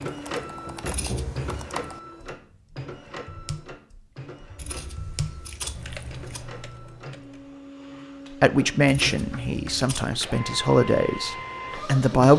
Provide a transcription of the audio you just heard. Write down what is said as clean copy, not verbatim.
at which mansion he sometimes spent his holidays, and the biography